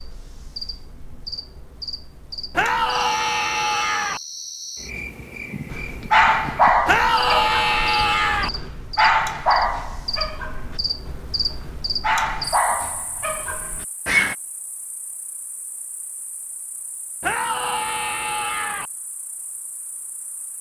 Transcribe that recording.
(no speech)